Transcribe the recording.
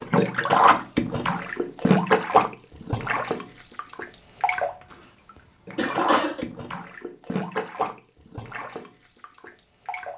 (no speech)